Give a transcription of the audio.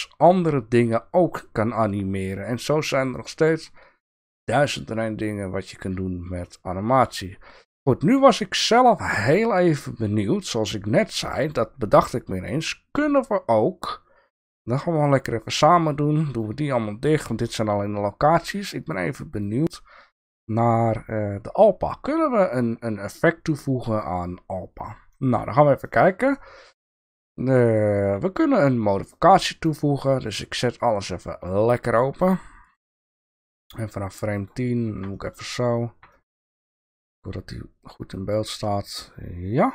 andere dingen ook kan animeren. En zo zijn er nog steeds duizenden dingen wat je kan doen met animatie. Goed, nu was ik zelf heel even benieuwd, zoals ik net zei, dat bedacht ik me ineens, kunnen we ook, dan gaan we wel lekker even samen doen, doen we die allemaal dicht, want dit zijn alleen de locaties. Ik ben even benieuwd naar de Alpa. Kunnen we een effect toevoegen aan Alpa? Nou, dan gaan we even kijken. We kunnen een modificatie toevoegen, dus ik zet alles even lekker open. En vanaf frame 10 doe ik even zo. Zodat hij goed in beeld staat. Ja.